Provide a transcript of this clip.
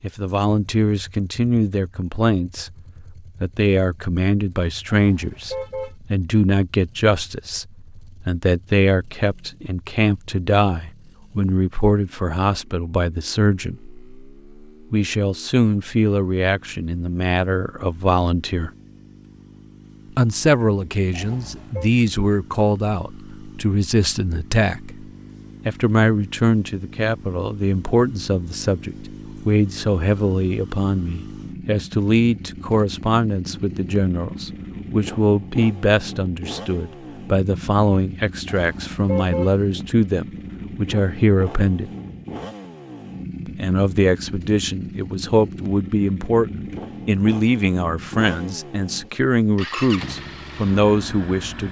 If the volunteers continue their complaints that they are commanded by strangers and do not get justice, and that they are kept in camp to die when reported for hospital by the surgeon, we shall soon feel a reaction in the matter of volunteer. On several occasions, these were called out to resist an attack. After my return to the capital, the importance of the subject weighed so heavily upon me as to lead to correspondence with the generals, which will be best understood by the following extracts from my letters to them, which are here appended. And of the expedition it was hoped would be important in relieving our friends and securing recruits from those who wished to